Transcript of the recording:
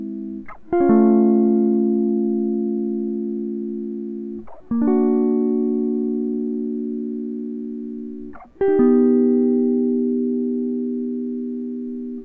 (no speech)